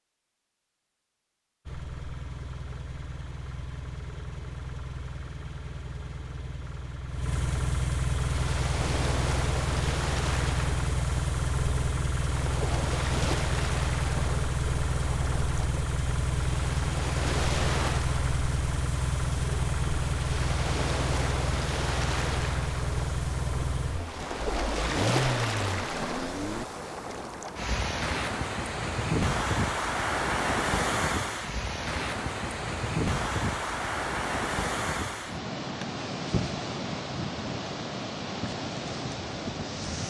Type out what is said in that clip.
(no speech)